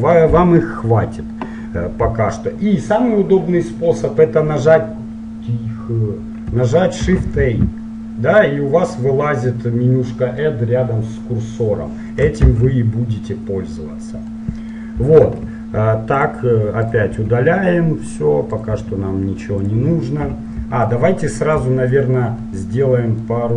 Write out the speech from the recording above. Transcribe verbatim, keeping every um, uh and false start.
Вам их хватит пока что. И самый удобный способ — это нажать, нажать Shift-A. Да, и у вас вылазит менюшка Add рядом с курсором. Этим вы и будете пользоваться. Вот. Так, опять удаляем все. Пока что нам ничего не нужно. А, давайте сразу, наверное, сделаем пару